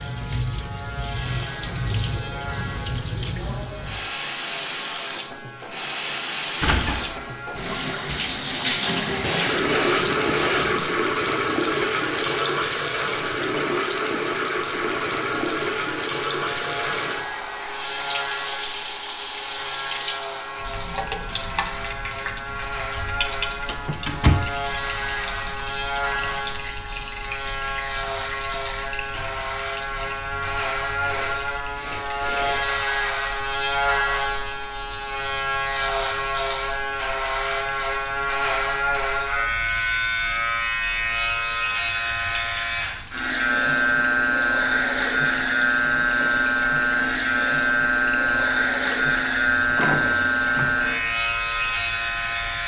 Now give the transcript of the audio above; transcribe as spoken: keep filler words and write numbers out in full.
(no speech)